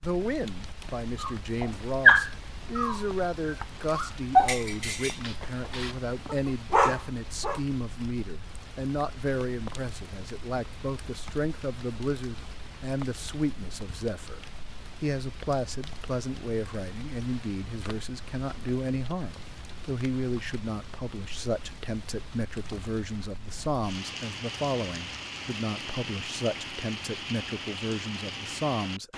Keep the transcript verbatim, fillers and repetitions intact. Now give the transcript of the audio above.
The Wind by Mister James Ross is a rather gusty ode written apparently without any definite scheme of meter, and not very impressive as it lacked both the strength of the blizzard and the sweetness of Zephyr. He has a placid, pleasant way of writing, and indeed his verses cannot do any harm, though he really should not publish such attempts at metrical versions of the Psalms as the following. Should not publish such attempts at metrical versions of the Psalms